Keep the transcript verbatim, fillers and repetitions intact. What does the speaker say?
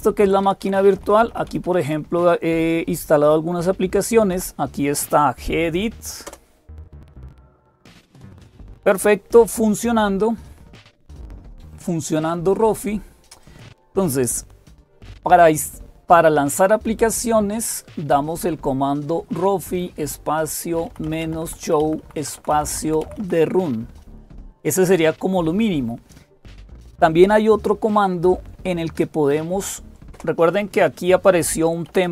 Esto que es la máquina virtual, aquí por ejemplo he instalado algunas aplicaciones. Aquí está Gedit. Perfecto, funcionando. Funcionando Rofi. Entonces, para, para lanzar aplicaciones, damos el comando Rofi espacio menos show espacio de run. Ese sería como lo mínimo. También hay otro comando en el que podemos, recuerden que aquí apareció un tema